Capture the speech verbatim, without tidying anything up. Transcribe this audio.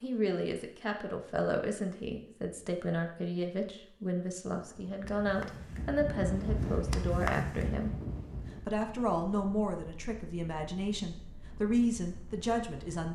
"He really is a capital fellow, isn't he?" said Stepan Arkadyevitch, when Veslovsky had gone out, and the peasant had closed the door after him. But after all, no more than a trick of the imagination. The reason, the judgment, is undone.